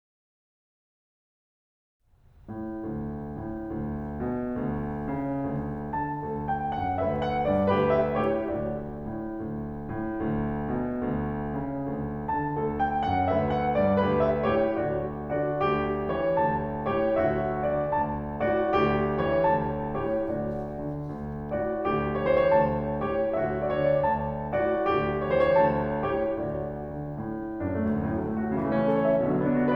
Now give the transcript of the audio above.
(no speech)